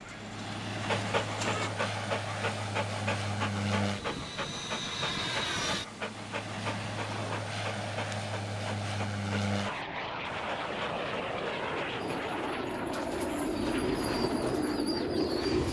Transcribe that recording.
(no speech)